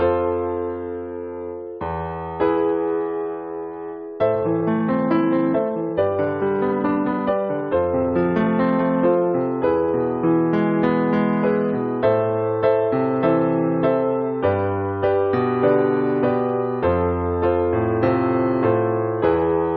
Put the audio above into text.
(no speech)